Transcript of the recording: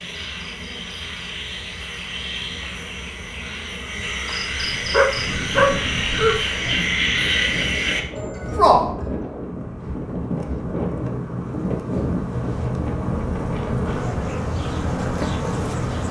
Frog.